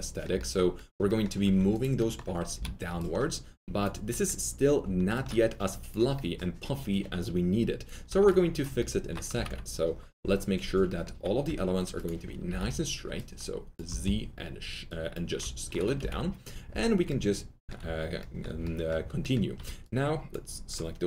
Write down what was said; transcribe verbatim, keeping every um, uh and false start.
aesthetic. So we're going to be moving those parts downwards, but this is still not yet as fluffy and puffy as we need it. So we're going to fix it in a second. So let's make sure that all of the elements are going to be nice and straight. So Z and, sh uh, and just scale it down, and we can just uh, and, uh, continue. Now let's select